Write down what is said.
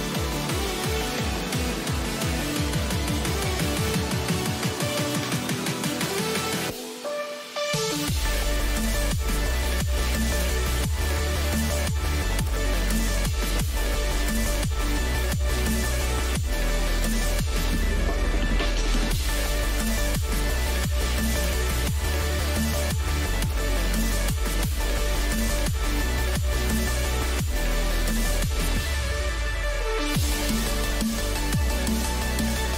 (no speech)